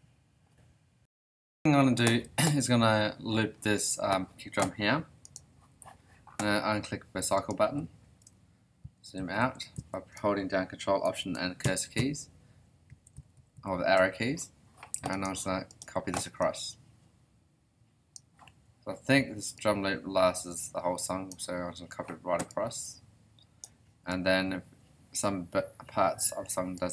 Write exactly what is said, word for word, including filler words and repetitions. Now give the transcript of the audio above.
What I'm going to do is going to loop this um, kick drum here. I'm going to unclick the cycle button, zoom out by holding down Control, Option and cursor keys, or the arrow keys, and I'm just going to copy this across. So I think this drum loop lasts the whole song, so I'm just going to copy it right across, and then if some parts of the song doesn't